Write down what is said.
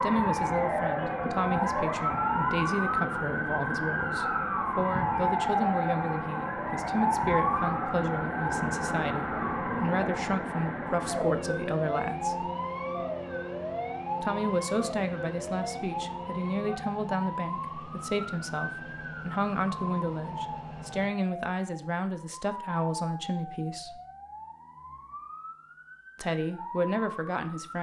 Demi was his little friend, Tommy his patron, and Daisy the comforter of all his woes. For, though the children were younger than he, his timid spirit found pleasure in their innocent society, and rather shrunk from the rough sports of the elder lads. Tommy was so staggered by this last speech that he nearly tumbled down the bank, but saved himself, and hung onto the window ledge, staring in with eyes as round as the stuffed owls on the chimney-piece. Teddy, who had never forgotten his friend,